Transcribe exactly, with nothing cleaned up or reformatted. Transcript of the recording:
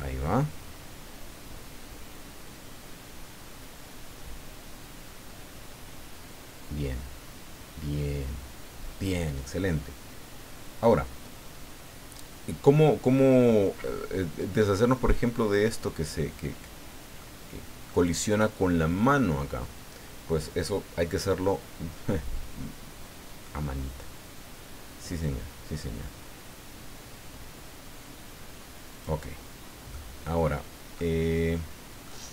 ايوه bien, bien, bien, excelente. Ahora, ¿cómo, cómo eh, deshacernos, por ejemplo, de esto que se que, que colisiona con la mano acá? Pues eso hay que hacerlo a manita. Sí, señor, sí, señor. Ok. Ahora, eh,